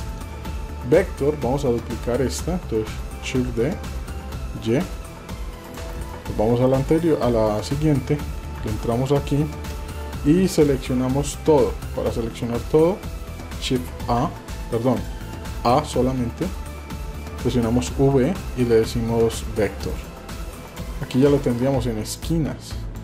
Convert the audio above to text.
vector, vamos a duplicar esta, entonces Shift D, Y, pues vamos a la anterior, a la siguiente, le entramos aquí y seleccionamos todo. Para seleccionar todo, Shift A, perdón, A solamente, presionamos V y le decimos vector. Aquí ya lo tendríamos en esquinas,